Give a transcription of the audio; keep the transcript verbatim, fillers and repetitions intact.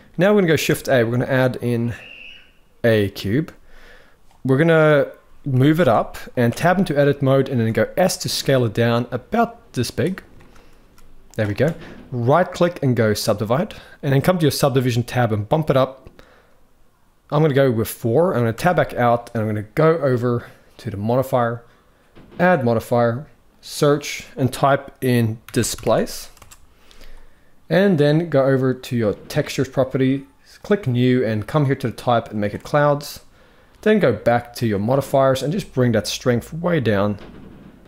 Now we're going to go Shift A. We're going to add in a cube. We're going to move it up and tab into edit mode and then go S to scale it down about this big. There we go. Right click and go subdivide, and then come to your subdivision tab and bump it up. I'm going to go with four. I'm going to tab back out and I'm going to go over to the modifier, add modifier, search and type in displace. And then go over to your textures property, click new and come here to the type and make it clouds. Then go back to your modifiers and just bring that strength way down